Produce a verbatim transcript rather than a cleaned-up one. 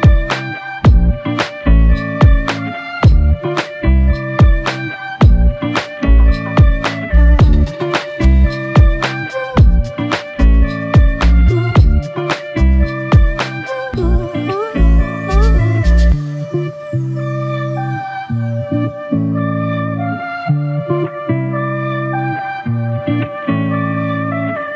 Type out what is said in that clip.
(no speech)